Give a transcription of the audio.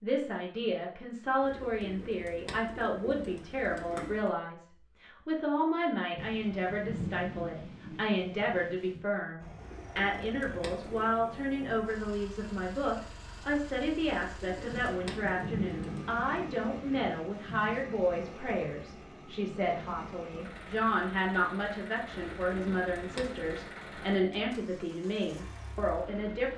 This idea, consolatory in theory, I felt would be terrible if realized. With all my might I endeavored to stifle it. I endeavored to be firm. At intervals, while turning over the leaves of my book, I studied the aspect of that winter afternoon. "I don't meddle with hired boys' prayers," she said haughtily. John had not much affection for his mother and sisters, and an antipathy to me. In a different